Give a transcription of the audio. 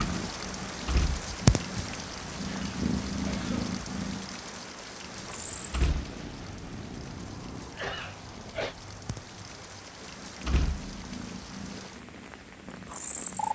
(no speech)